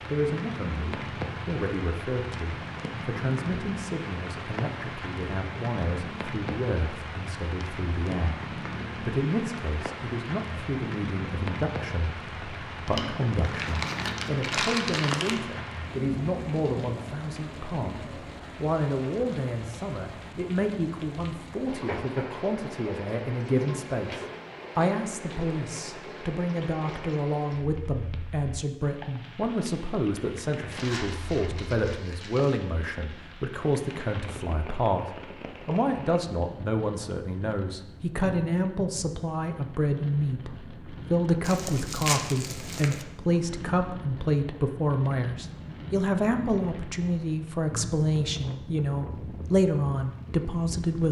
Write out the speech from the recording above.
There is another mode, already referred to, for transmitting signals electrically without wires through the earth instead of through the air. But in this case, it is not through the medium of induction, but conduction. In a cold day in winter, it is not more than 1,000th part, while in a warm day in summer, it may equal 1/40th of the quantity of air in a given space. I asked the police to bring a doctor along with them, answered Britton. One would suppose that the centrifugal force developed in this whirling motion would cause the cone to fly apart, and why it does not, no one certainly knows. He cut an ample supply of bread and meat, filled a cup with coffee, and placed cup and plate before Myers. You'll have ample opportunity for explanation, later on, deposited with